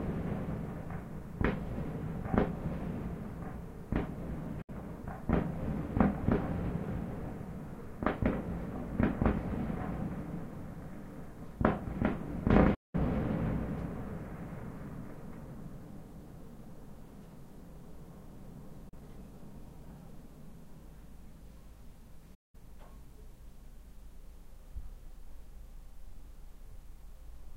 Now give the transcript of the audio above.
(no speech)